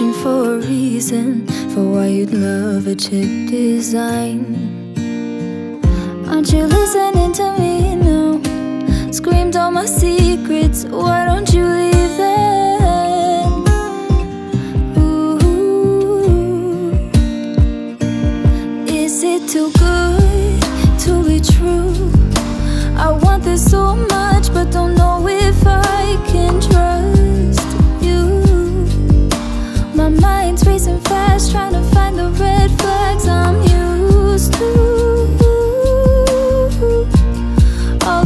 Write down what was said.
For a reason for why you'd love a chick design. Aren't you listening to me now? Screamed all my secrets, why don't you leave then? Ooh, is it too good to be true? I want this so much, but don't know if I can trust you. My mind's racing fast, trying to find the red flags I'm used to.